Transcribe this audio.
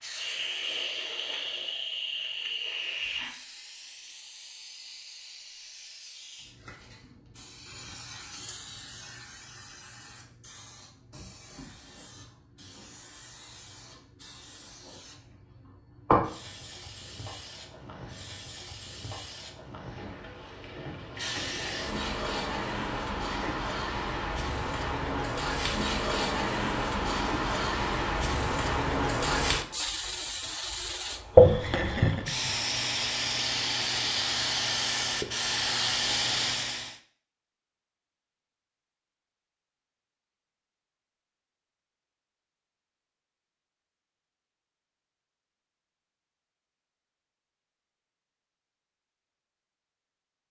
(no speech)